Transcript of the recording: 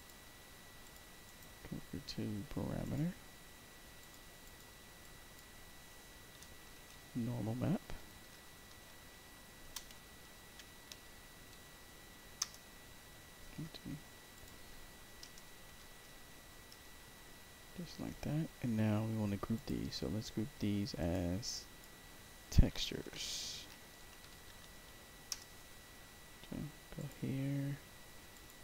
Over to parameter. Normal map. Empty. Just like that. And now we want to group these. So let's group these as textures. Okay, go here.